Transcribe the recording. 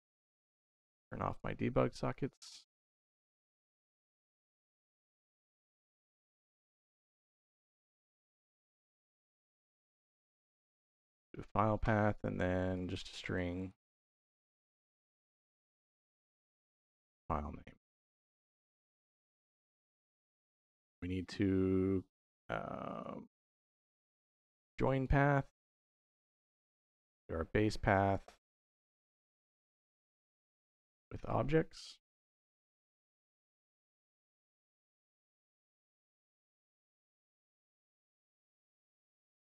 Turn off my debug sockets. Do a file path and then just a string file name. We need to join path, our base path with objects.